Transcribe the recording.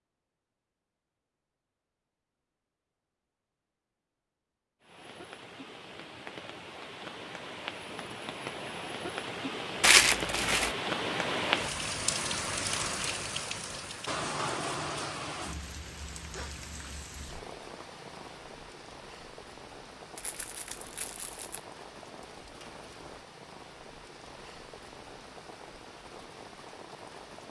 (no speech)